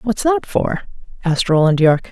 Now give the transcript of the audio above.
"What's that for?" asked Roland York.